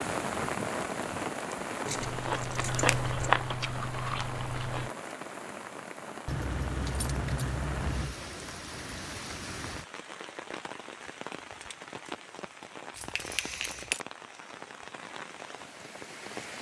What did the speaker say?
(no speech)